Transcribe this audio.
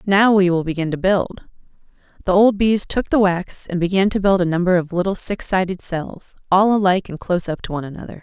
Now we will begin to build. The old bees took the wax and began to build a number of little 6-sided cells, all alike and close up to one another.